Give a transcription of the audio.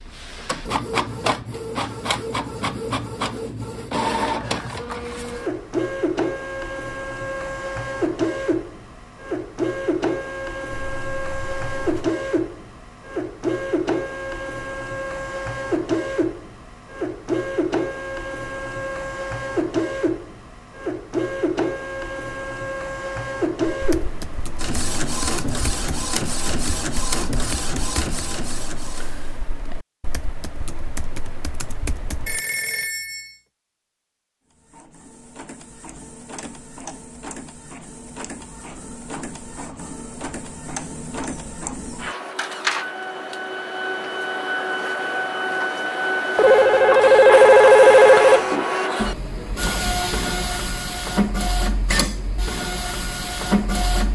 (no speech)